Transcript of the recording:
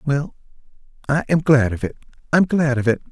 Well, I am glad of it. I'm glad of it.